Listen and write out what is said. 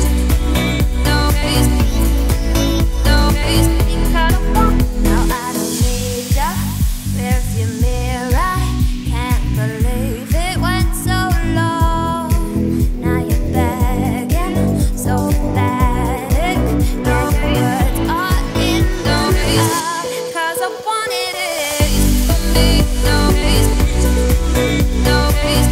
(no speech)